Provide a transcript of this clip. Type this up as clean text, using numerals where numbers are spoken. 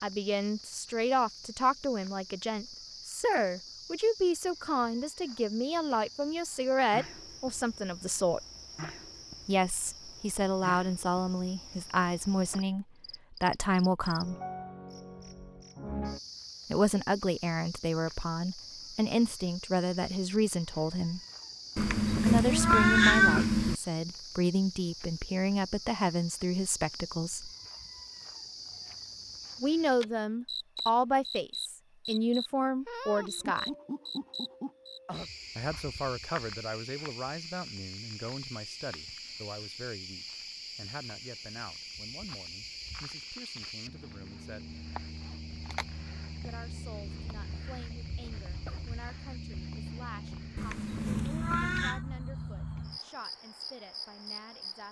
I began straight off to talk to him like a gent. "Sir, would you be so kind as to give me a light from your cigarette?" or something of the sort. "Yes," he said aloud and solemnly, his eyes moistening. "That time will come." It was an ugly errand they were upon, an instinct rather that his reason told him. "Another spring in my life," he said, breathing deep and peering up at the heavens through his spectacles. We know them all by face, in uniform or disguise. I had so far recovered that I was able to rise about noon and go into my study, though I was very weak, and had not yet been out, when one morning Mrs. Pearson came into the room and said, "That our souls do not flame with anger when our country is lashed, hostile, trodden underfoot, shot and spit at by mad, exasperated